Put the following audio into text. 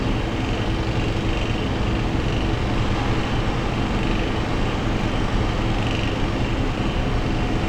(no speech)